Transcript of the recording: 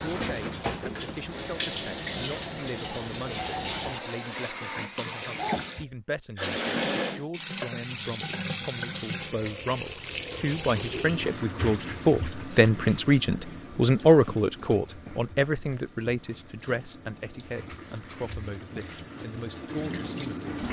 Your chain and sufficient self-respect not to live upon the money that received Lady Blessington from her husband. Even better known as George Graham Brummell, commonly called Beau Brummell, who, by his friendship with George IV, then Prince Regent, was an oracle at court on everything that related to dress and etiquette and the proper mode of living, in the most gorgeous uniforms